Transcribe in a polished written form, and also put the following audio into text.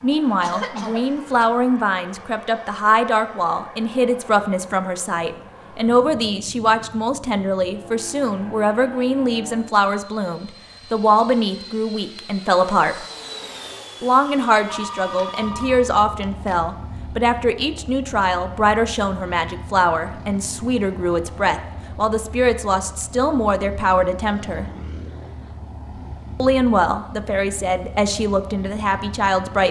Meanwhile, green flowering vines crept up the high dark wall and hid its roughness from her sight. And over these she watched most tenderly, for soon, wherever green leaves and flowers bloomed, the wall beneath grew weak and fell apart. Long and hard she struggled, and tears often fell, but after each new trial, brighter shone her magic flower, and sweeter grew its breath, while the spirits lost still more their power to tempt her. "Holy and well," the fairy said as she looked into the happy child's bright